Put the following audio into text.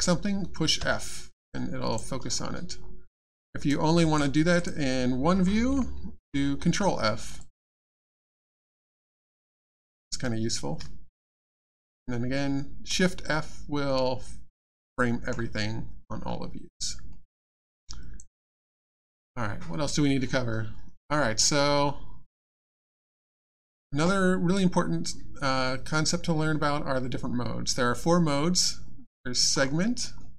something, push F, and it'll focus on it. If you only want to do that in one view, do Control F. It's kind of useful. And then again, Shift F will frame everything on all the views. All right, what else do we need to cover? All right, so another really important concept to learn about are the different modes. There are 4 modes. There's segment,